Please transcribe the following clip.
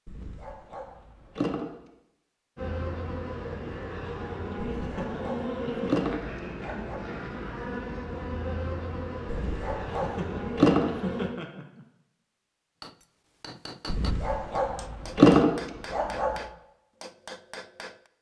(no speech)